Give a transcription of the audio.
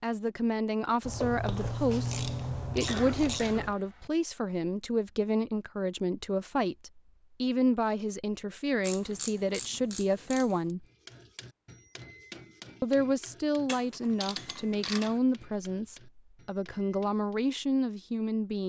As the commanding officer of the post, it would have been out of place for him to have given encouragement to a fight, even by his interfering to see that it should be a fair one. There was still light enough to make known the presence of a conglomeration of human beings